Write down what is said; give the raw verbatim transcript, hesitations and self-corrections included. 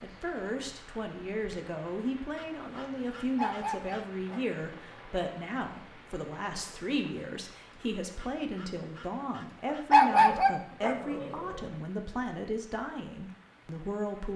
At first, twenty years ago, he played on only a few nights of every year, but now, for the last three years, he has played until dawn every night of every autumn when the planet is dying. The whirlpool